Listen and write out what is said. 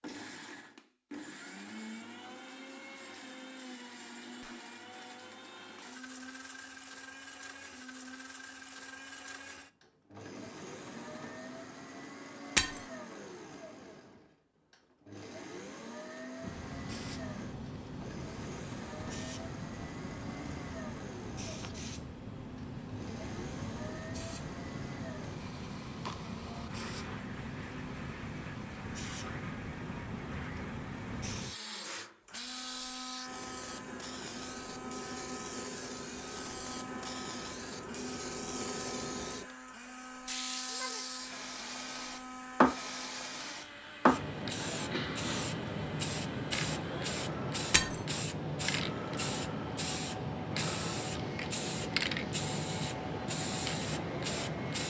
(no speech)